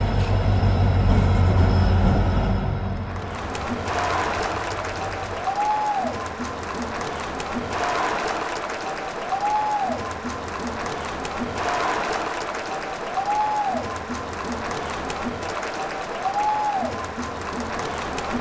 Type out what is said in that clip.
(no speech)